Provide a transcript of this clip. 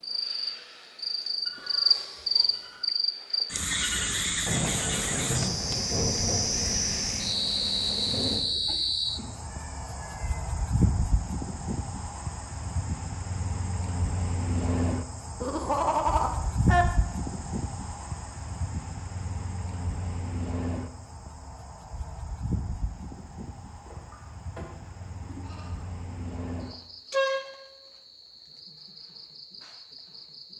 (no speech)